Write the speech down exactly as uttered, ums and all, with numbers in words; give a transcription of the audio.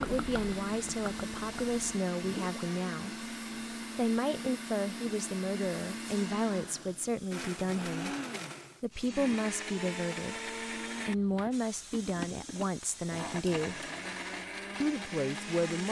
It would be unwise to let the populace know we have them now. They might infer he was the murderer, and violence would certainly be done him. The people must be diverted, and more must be done at once than I can do. To the place where the